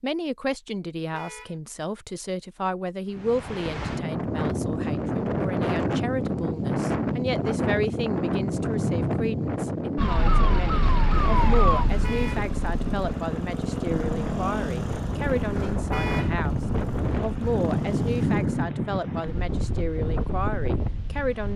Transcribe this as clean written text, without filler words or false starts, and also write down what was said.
Many a question did he ask himself to certify whether he willfully entertained malice or hatred, or any uncharitableness, and yet this very thing begins to receive credence in the minds of many. Of more, as new facts are developed by the magisterial inquiry carried on inside the House. Of more, as new facts are developed by the magisterial inquiry carried on